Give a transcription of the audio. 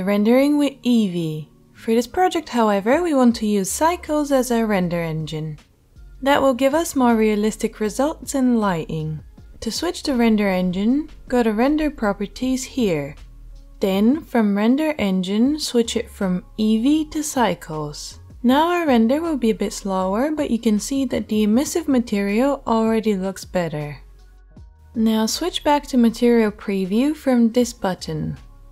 Rendering with Eevee. For this project, however, we want to use Cycles as our render engine. That will give us more realistic results in lighting. To switch to render engine, go to Render Properties here. Then, from Render Engine, switch it from Eevee to Cycles. Now our render will be a bit slower, but you can see that the emissive material already looks better. Now switch back to Material Preview from this button.